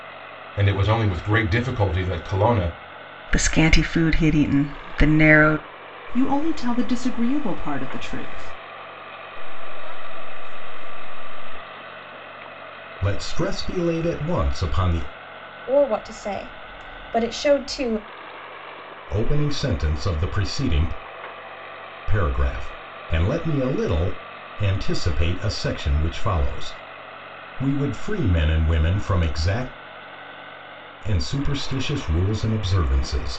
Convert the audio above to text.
and it was only with great difficulty that Colonna... The scanty food he had eaten, the narrow... You only tell the disagreeable part of the truth. Let stress be laid at once upon the... Or what to say. But it showed too... Opening sentence of the preceding paragraph. And let me a little anticipate a section which follows. We would free men and women from exact and superstitious rules and observances.